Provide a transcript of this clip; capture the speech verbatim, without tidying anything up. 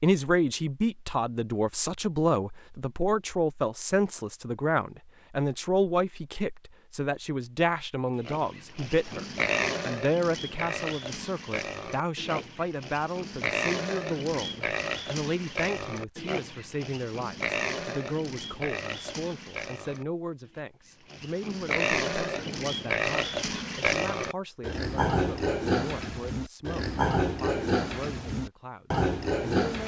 In his rage he beat Tod the dwarf such a blow that the poor troll fell senseless to the ground, and the troll wife he kicked, so that she was dashed among the dogs, who bit her. And there at the castle of the Circlet thou shalt fight a battle for the saviour of the world." And the lady thanked him with tears for saving their lives, but the girl was cold and scornful, and said no words of thanks. The maiden who had opened the chest was that goddess, and she laughed harshly at her lover's look, the dwarf, for it smote, and fire rose out of the clouds. And